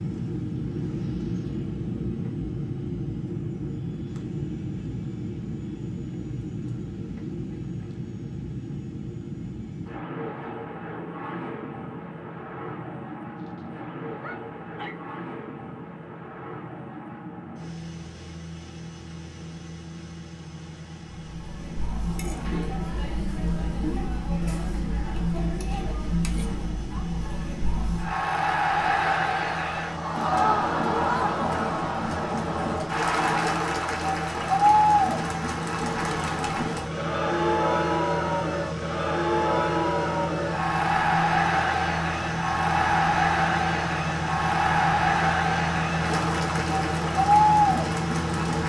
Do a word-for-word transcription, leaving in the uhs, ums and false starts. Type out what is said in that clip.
(no speech)